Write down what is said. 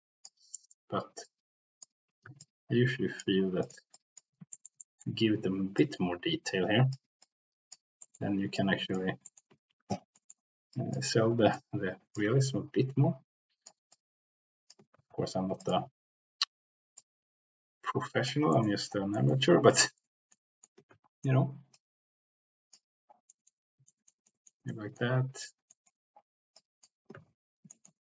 but I usually feel that give them a bit more detail here, then you can actually sell the realism a bit more. Of course, I'm not a professional, I'm just an amateur, but you know, like that.